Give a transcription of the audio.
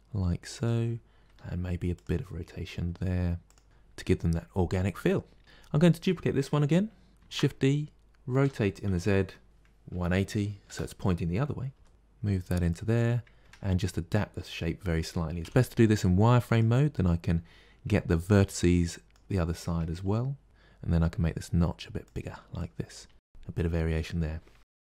like so, and maybe a bit of rotation there to give them that organic feel. I'm going to duplicate this one again, Shift D, rotate in the Z 180, so it's pointing the other way. Move that into there and just adapt the shape very slightly. It's best to do this in wireframe mode, then I can get the vertices the other side as well. And then I can make this notch a bit bigger like this. A bit of variation there.